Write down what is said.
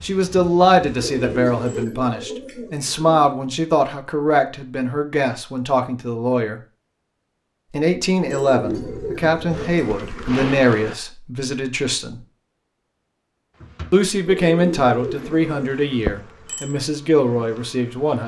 She was delighted to see that Beryl had been punished, and smiled when she thought how correct had been her guess when talking to the lawyer. In 1811, Captain Heywood and the Nereus visited Tristan. Lucy became entitled to $300 a year, and Mrs. Gilroy received $100.